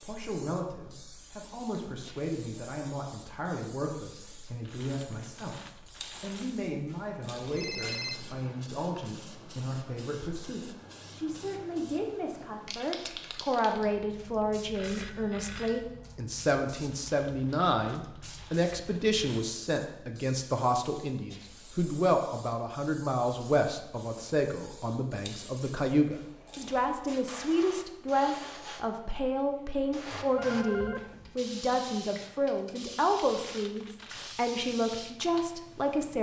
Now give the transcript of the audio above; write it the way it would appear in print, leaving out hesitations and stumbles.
Partial relatives have almost persuaded me that I am not entirely worthless in a duet myself, and we may enliven our wayfaring by indulging in our favorite pursuit. She certainly did, Miss Cuthbert, corroborated Flora Jane earnestly. In 1779, an expedition was sent against the hostile Indians, who dwelt about 100 miles west of Otsego on the banks of the Cayuga. He was dressed in the sweetest dress of pale pink organdie with dozens of frills and elbow sleeves, and she looked just like a